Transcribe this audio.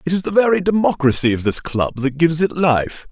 It is the very democracy of this club that gives it life.